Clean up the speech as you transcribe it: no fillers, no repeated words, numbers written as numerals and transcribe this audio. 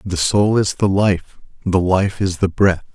The soul is the life is the breath.